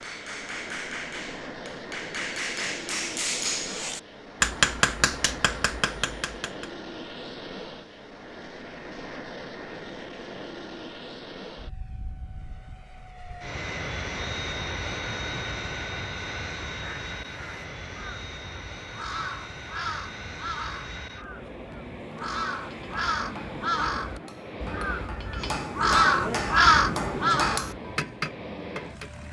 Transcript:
(no speech)